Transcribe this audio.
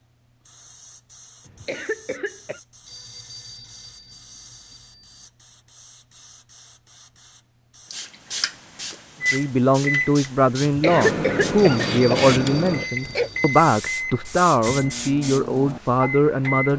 We belonging to his brother-in-law, whom we have already mentioned, go back to starve and see your old father and mother